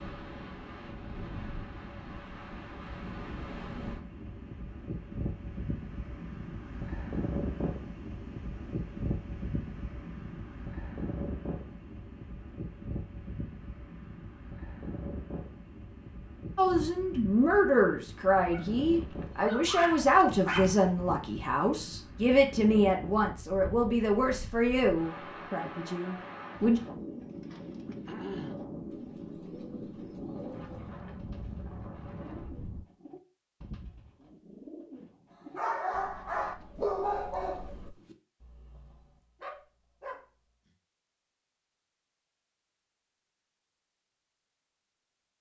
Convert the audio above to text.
"1,000 murders!" cried he. "I wish I was out of this unlucky house." "Give it to me at once, or it will be the worse for you," cried the Jew.